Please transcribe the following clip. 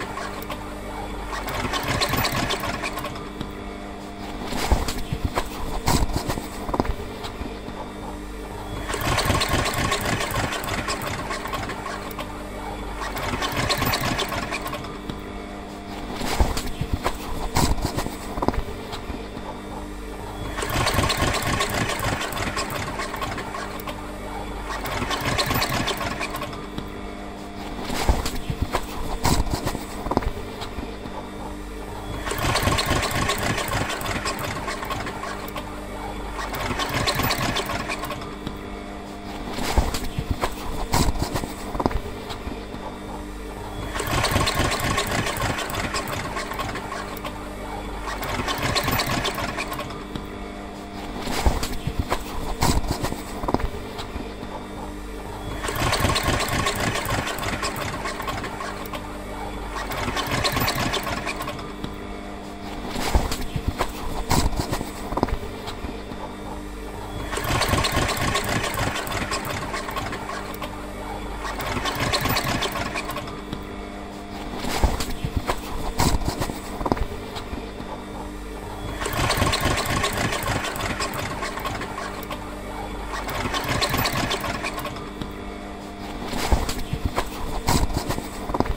(no speech)